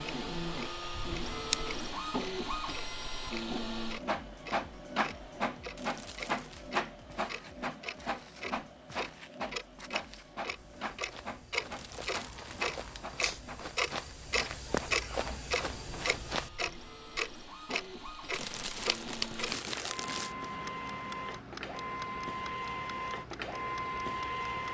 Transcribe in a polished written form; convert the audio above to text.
(no speech)